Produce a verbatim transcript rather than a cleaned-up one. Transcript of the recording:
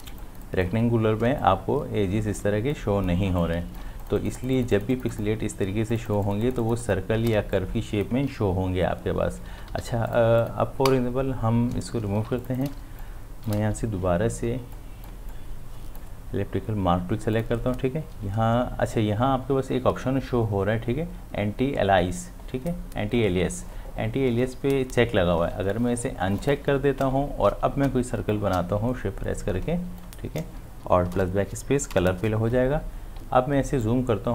Rectangular में आपको edges इस तरह के शो नहीं हो रहे हैं, तो इसलिए जब भी पिक्सेलेट इस तरीके से शो होंगे तो वो सर्कल या कर्व की शेप में शो होंगे आपके पास। अच्छा, अब फॉर एग्जांपल हम इसको रिमूव करते हैं। मैं यहाँ से दोबारा से इलेक्ट्रिकल मार्क टूल सेलेक्ट करता हूँ, ठीक है। यहाँ अच्छा यहाँ आपके पास एक ऑप्शन शो हो रहा है, ठीक है, एंटी एलाइस, ठीक है, एंटी एलियस। एंटी एलियस पे चेक लगा हुआ है। अगर मैं इसे अनचेक कर देता हूँ और अब मैं कोई सर्कल बनाता हूँ शिफ्ट प्रेस करके, ठीक है, और plus back space colour fill हो जाएगा। अब मैं ऐसे जूम करता हूँ